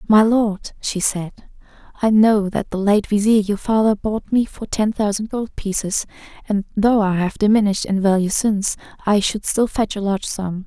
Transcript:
"My lord," she said, "I know that the late vizier your father bought me for 10,000 gold pieces, and though I have diminished in value since, I should still fetch a large sum.